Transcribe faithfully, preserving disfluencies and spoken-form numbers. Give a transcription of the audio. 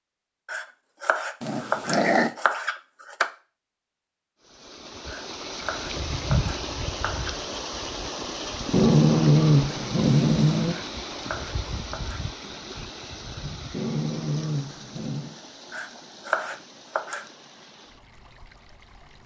(no speech)